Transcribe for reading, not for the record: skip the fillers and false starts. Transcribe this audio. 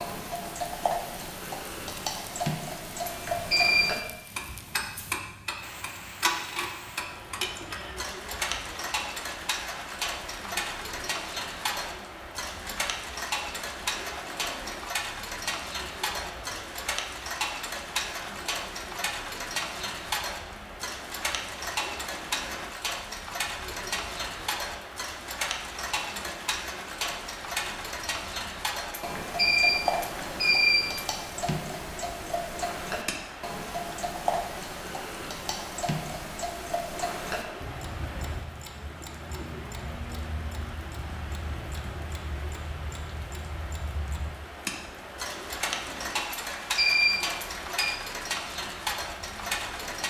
(no speech)